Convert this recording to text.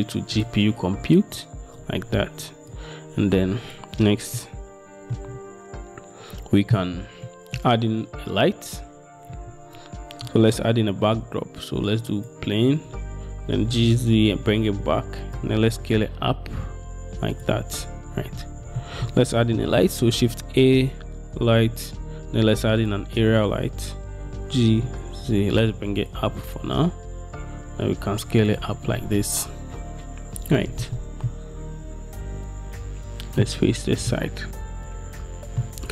to GPU compute like that. And then next we can add in a light. So let's add in a backdrop. So let's do plane, then GZ and bring it back, and then let's scale it up like that. Right, let's add in a light. So Shift A, light, then let's add in an area light, GZ. Let's bring it up for now, and we can scale it up like this. Right, let's face this side.